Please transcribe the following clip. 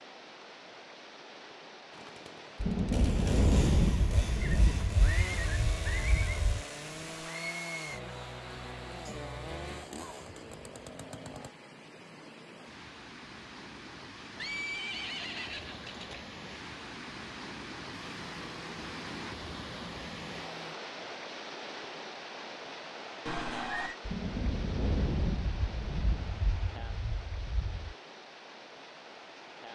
(no speech)